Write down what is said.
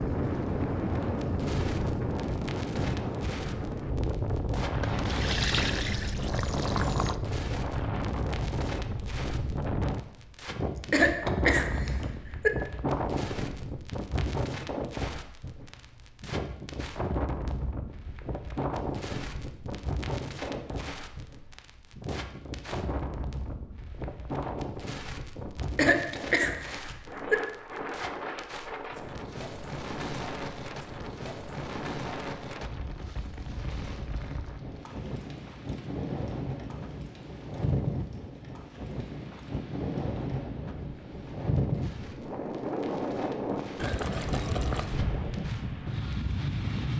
(no speech)